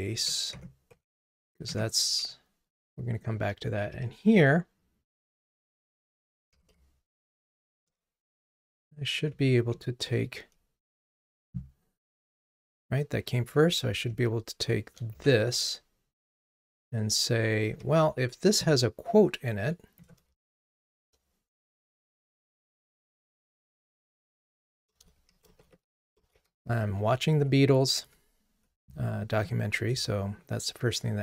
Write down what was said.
case, because that's, we're going to come back to that. And here, I should be able to take, right, that came first, so I should be able to take this and say, well, if this has a quote in it, I'm watching the Beatles documentary, so that's the first thing that